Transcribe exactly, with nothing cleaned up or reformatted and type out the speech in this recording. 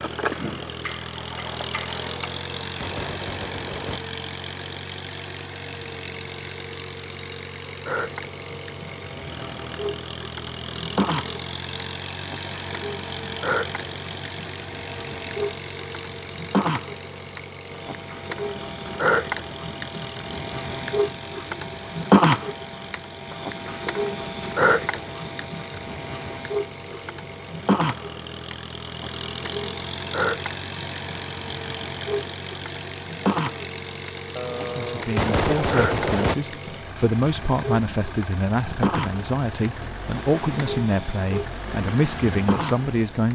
Circumstances, for the most part manifested in an aspect of anxiety, an awkwardness in their play, and a misgiving that somebody is going